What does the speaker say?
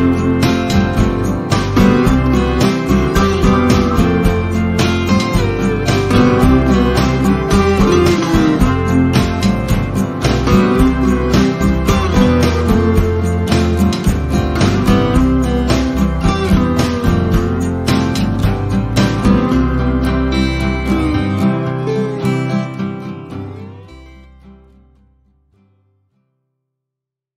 (no speech)